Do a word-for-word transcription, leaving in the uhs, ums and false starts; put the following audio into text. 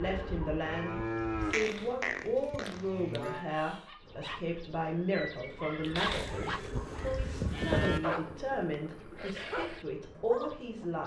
left in the land, save one old Roman hare escaped by miracle from the massacre, who is stubbornly determined to stick to it all his life.